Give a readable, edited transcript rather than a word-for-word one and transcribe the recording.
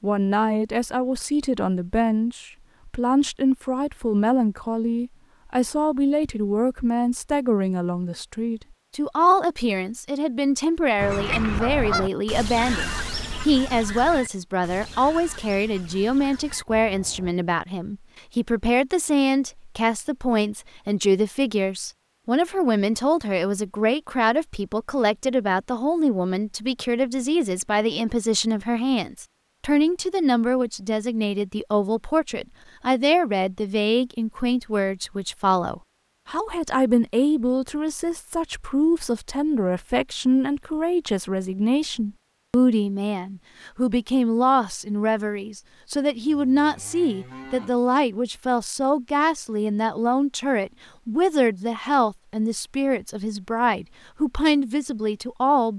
One night, as I was seated on the bench, plunged in frightful melancholy, I saw a belated workman staggering along the street. To all appearance, it had been temporarily and very lately abandoned. He, as well as his brother, always carried a geomantic square instrument about him. He prepared the sand, cast the points, and drew the figures. One of her women told her it was a great crowd of people collected about the holy woman to be cured of diseases by the imposition of her hands. Turning to the number which designated the oval portrait, I there read the vague and quaint words which follow. How had I been able to resist such proofs of tender affection and courageous resignation? Moody man, who became lost in reveries, so that he would not see that the light which fell so ghastly in that lone turret withered the health and the spirits of his bride, who pined visibly to all